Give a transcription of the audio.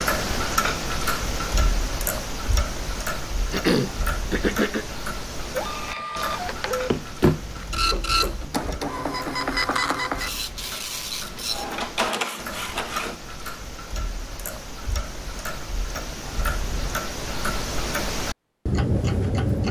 (no speech)